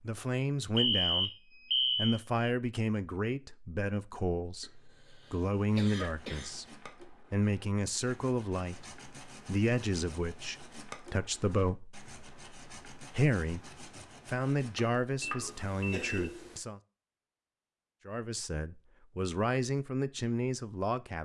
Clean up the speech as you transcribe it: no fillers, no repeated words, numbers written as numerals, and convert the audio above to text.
The flames went down, and the fire became a great bed of coals, glowing in the darkness, and making a circle of light, the edges of which touched the boat. Harry found that Jarvis was telling the truth. Jarvis said was rising from the chimneys of log cabins